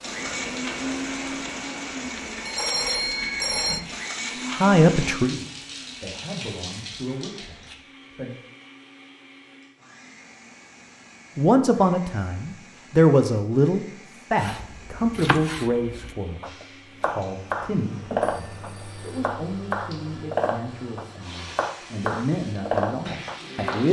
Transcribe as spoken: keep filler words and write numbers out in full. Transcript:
High up a tree. They had belonged to a woodchuck. But once upon a time, there was a little, fat, comfortable gray squirrel called Timmy. It was only singing its natural sound, and it meant nothing at all.